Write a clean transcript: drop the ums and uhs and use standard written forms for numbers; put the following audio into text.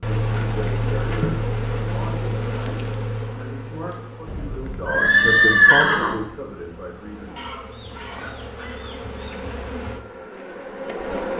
Many smart, fluffy little dogs have been constantly coveted by breeders.